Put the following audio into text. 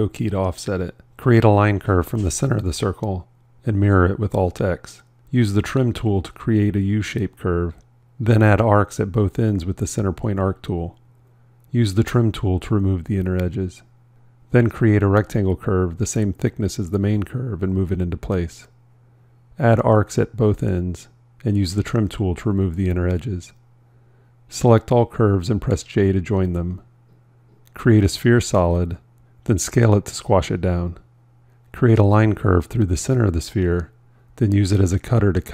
key to offset it. Create a line curve from the center of the circle and mirror it with Alt-X. Use the trim tool to create a U-shaped curve. Then add arcs at both ends with the center point arc tool. Use the trim tool to remove the inner edges. Then create a rectangle curve the same thickness as the main curve and move it into place. Add arcs at both ends and use the trim tool to remove the inner edges. Select all curves and press J to join them. Create a sphere solid, then scale it to squash it down. Create a line curve through the center of the sphere, then use it as a cutter to cut